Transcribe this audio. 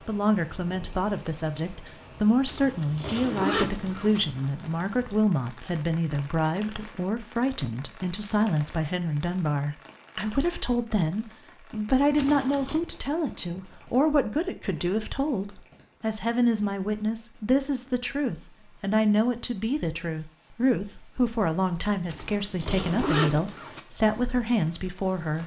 The longer Clement thought of the subject, the more certainly he arrived at the conclusion that Margaret Wilmot had been either bribed or frightened into silence by Henry Dunbar. "I would have told then, but I did not know who to tell it to, or what good it could do if told. As heaven is my witness, this is the truth, and I know it to be the truth." Ruth, who for a long time had scarcely taken up a needle, sat with her hands before her,